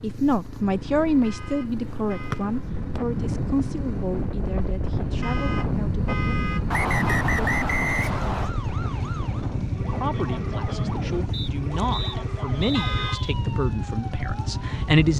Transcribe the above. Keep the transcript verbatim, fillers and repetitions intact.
If not, my theory may still be the correct one, for it is conceivable either that he traveled without a property classes the children do not, for many years, take the burden from the parents, and it is